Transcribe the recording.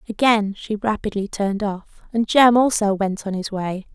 Again she rapidly turned off, and Jem also went on his way.